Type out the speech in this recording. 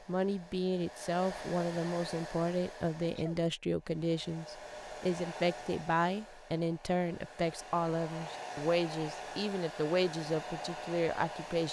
Money being itself one of the most important of the industrial conditions, is infected by and in turn affects all others. Wages, even if the wages of a particular occupation